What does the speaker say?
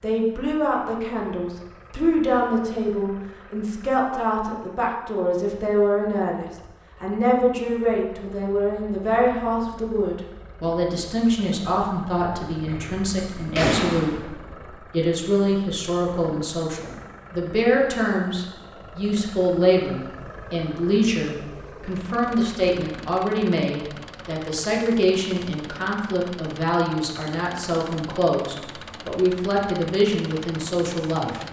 They blew out the candles, threw down the table, and skulked out at the back door as if they were in earnest, and never drew rein till they were in the very heart of the wood. While the distinction is often thought to be intrinsic and absolute, it is really historical and social. The bare terms useful labor and leisure confirm the statement already made that the segregation and conflict of values are not self-enclosed, but reflect a division within social life.